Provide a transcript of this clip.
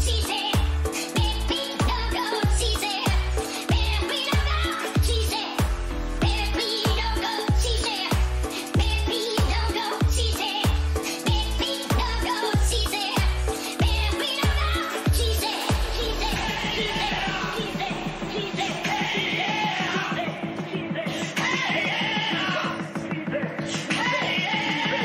(no speech)